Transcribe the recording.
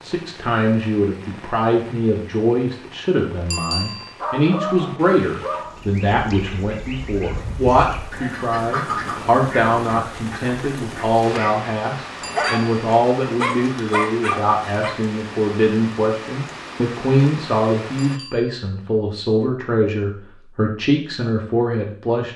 6 times you would have deprived me of joys that should have been mine, and each was greater than that which went before. What, she cried, art thou not contented with all thou hast, and with all that we do today without asking the forbidden question? The queen saw the huge basin full of silver treasure. Her cheeks and her forehead flushed